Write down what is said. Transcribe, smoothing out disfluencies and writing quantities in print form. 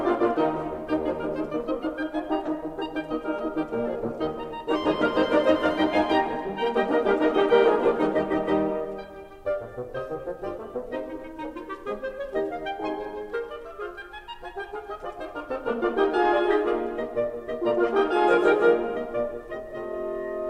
(no speech)